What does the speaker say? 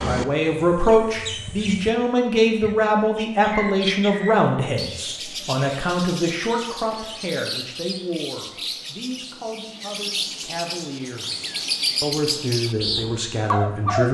By way of reproach, these gentlemen gave the rabble the appellation of Roundheads, on account of the short-cropped hair which they wore. These called the others Cavaliers. Over through that they were scattered and driven